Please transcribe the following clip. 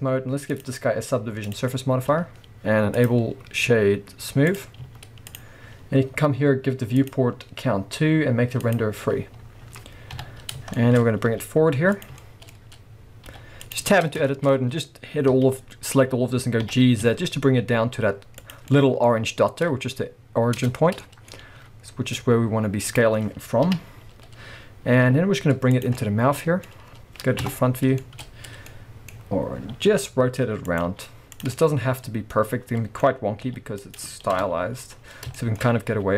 mode, and let's give this guy a subdivision surface modifier and enable shade smooth. And you can come here, give the viewport count 2 and make the render 3. And then we're going to bring it forward here. Just tab into edit mode and just select all of this and go GZ just to bring it down to that little orange dot there, which is the origin point, which is where we want to be scaling from. And then we're just going to bring it into the mouth here. Go to the front view or just rotate it around. This doesn't have to be perfect. It can be quite wonky because it's stylized, so we can kind of get away